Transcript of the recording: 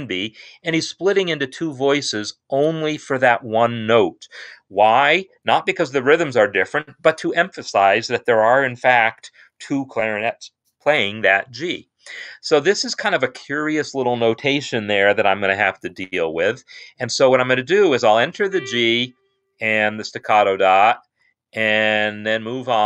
be, and he's splitting into two voices only for that one note. Why? Not because the rhythms are different, but to emphasize that there are, in fact, two clarinets playing that G. So this is kind of a curious little notation there that I'm going to have to deal with. And so what I'm going to do is I'll enter the G and the staccato dot, and then move on